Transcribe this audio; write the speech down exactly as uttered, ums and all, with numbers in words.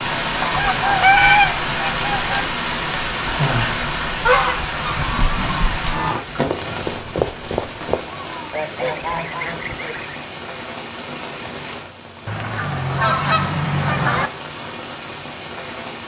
(no speech)